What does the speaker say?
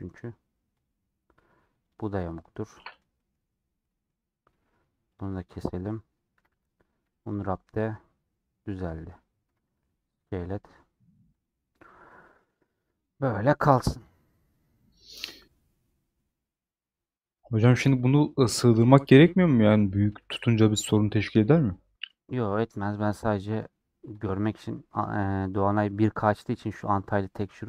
çünkü. Bu da yamuktur. Bunu da keselim. Unwrap de düzeldi. Skelet. Böyle kalsın. Hocam şimdi bunu sığdırmak gerekmiyor mu? Yani büyük tutunca bir sorun teşkil eder mi? Yok, etmez. Ben sadece görmek için Doğanay 1K açtığı için şu Antalya Texture